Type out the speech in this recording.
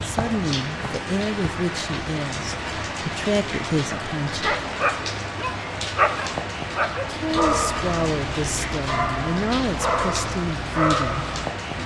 Suddenly, the air with which he is attracted his attention. Harry swallowed this stone in all its pristine beauty.